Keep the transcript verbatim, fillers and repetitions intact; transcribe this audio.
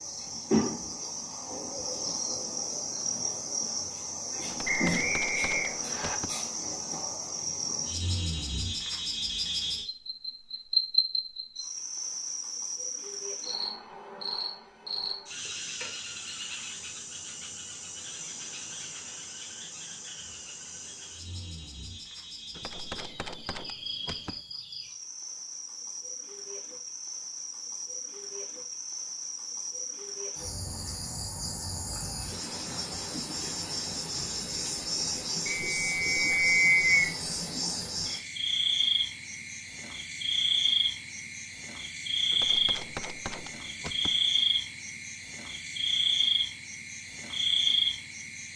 (no speech)